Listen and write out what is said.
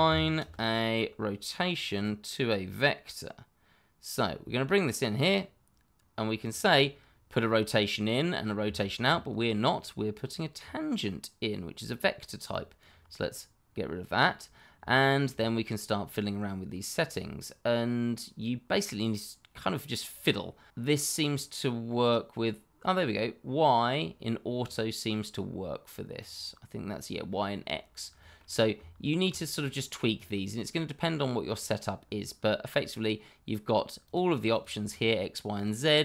Define a rotation to a vector. So we're going to bring this in here, and we can say put a rotation in and a rotation out, but we're not. We're putting a tangent in, which is a vector type. So let's get rid of that. And then we can start fiddling around with these settings. And you basically need to kind of just fiddle. This seems to work with, oh, there we go. Y in auto seems to work for this. I think that's, yeah, Y and X. So you need to sort of just tweak these, and it's going to depend on what your setup is. But effectively, you've got all of the options here, X, Y, and Z.